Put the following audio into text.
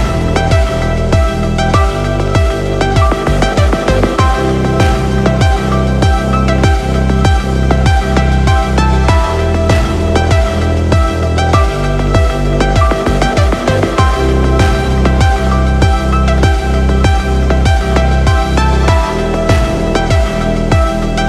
(no speech)